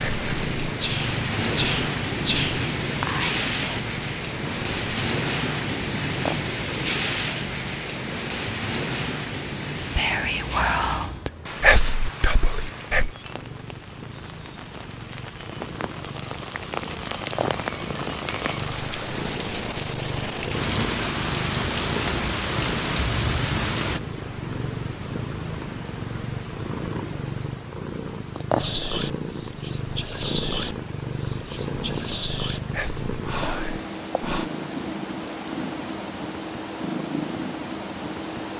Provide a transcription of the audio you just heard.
Fairy World. FWM.